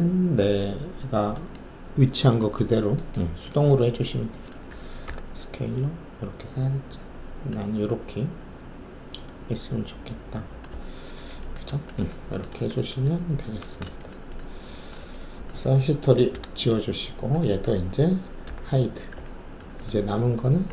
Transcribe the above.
내가 위치한 거 그대로 수동으로 해주시면 돼요. 스케일로 이렇게 살짝 난 이렇게 했으면 좋겠다. 그죠? 이렇게 해주시면 되겠습니다. 그래서 히스토리 지워주시고 얘도 이제 하이드. 이제 남은 거는